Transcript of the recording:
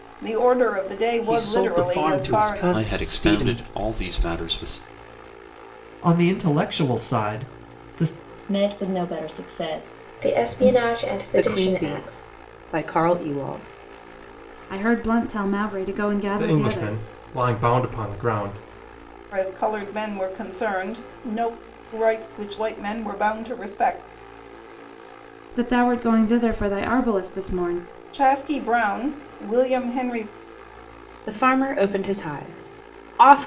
The order of the day was literally as far as... I had expounded all these matters with... On the intellectual side, this... Met with no better success. The Espionage and Sedition Acts. By Carl Ewald. I heard Blunt tell Mowbray to go and gather the Englishmen, lying bound upon the ground. As colored men were concerned, no rights which white men were bound to respect. That thou wert going thither for thy arbalist this morn. Chasky Brown, William Henry. The farmer opened his hive. Off